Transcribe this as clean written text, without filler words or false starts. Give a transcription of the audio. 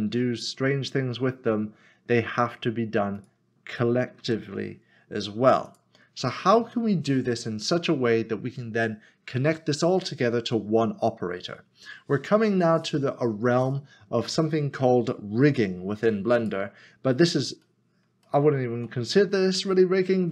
do strange things with them, they have to be done collectively as well. So how can we do this in such a way that we can then connect this all together to one operator? We're coming now to a realm of something called rigging within Blender, but this is, I wouldn't even consider this really rigging.